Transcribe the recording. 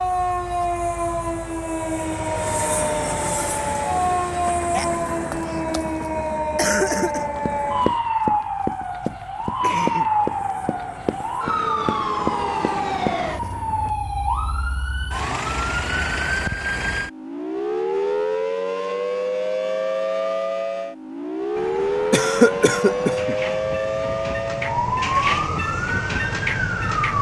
(no speech)